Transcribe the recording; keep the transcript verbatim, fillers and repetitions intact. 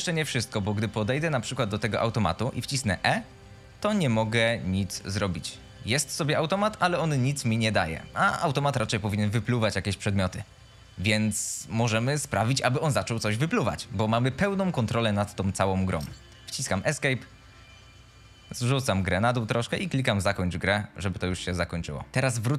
jeszcze nie wszystko, bo gdy podejdę na przykład do tego automatu i wcisnę E, to nie mogę nic zrobić. Jest sobie automat, ale on nic mi nie daje, a automat raczej powinien wypluwać jakieś przedmioty. Więc możemy sprawić, aby on zaczął coś wypluwać, bo mamy pełną kontrolę nad tą całą grą. Wciskam Escape, zrzucam grę na dół troszkę i klikam zakończ grę, żeby to już się zakończyło. Teraz wrócę